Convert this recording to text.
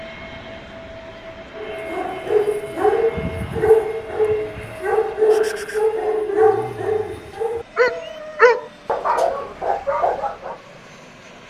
(no speech)